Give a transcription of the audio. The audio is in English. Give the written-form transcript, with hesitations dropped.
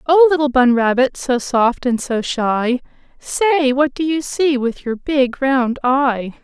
"Oh, little Bun Rabbit, so soft and so shy, say, what do you see with your big round eye?"